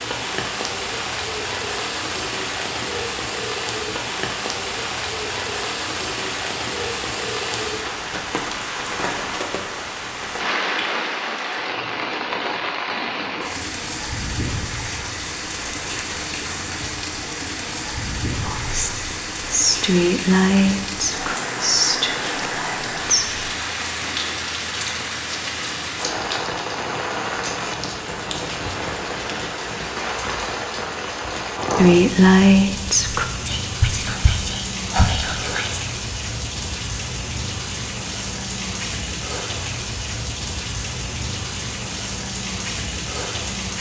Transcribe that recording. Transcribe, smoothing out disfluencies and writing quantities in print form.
Street lights, cross street lights. Street lights,